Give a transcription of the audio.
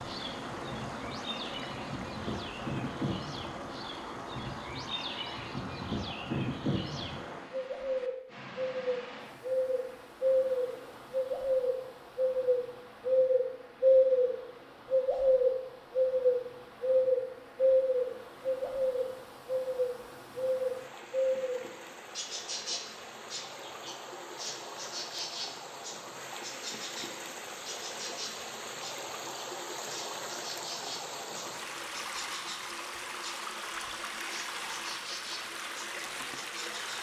(no speech)